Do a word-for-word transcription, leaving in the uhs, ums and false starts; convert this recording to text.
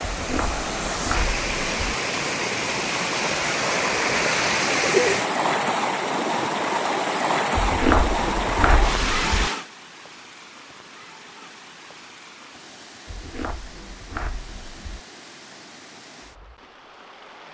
(no speech)